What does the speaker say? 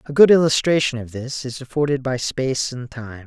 A good illustration of this is afforded by space and time.